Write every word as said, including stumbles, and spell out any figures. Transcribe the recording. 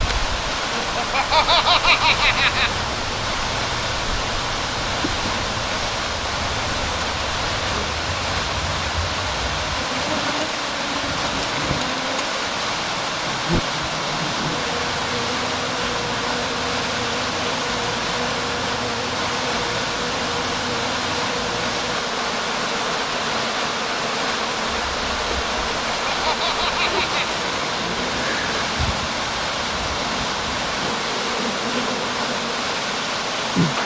(no speech)